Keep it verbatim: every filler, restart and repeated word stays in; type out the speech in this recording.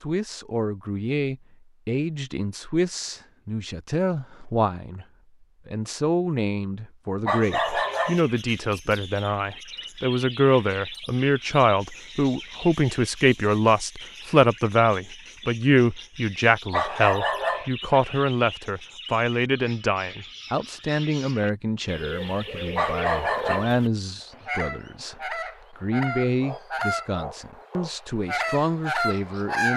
Swiss or Gruyere, aged in Swiss Neuchâtel wine, and so named for the grape. You know the details better than I. There was a girl there, a mere child, who, hoping to escape your lust, fled up the valley. But you, you jackal of hell, you caught her and left her, violated and dying. Outstanding American cheddar marketed by Joanna's Brothers, Green Bay, Wisconsin. Comes to a stronger flavor in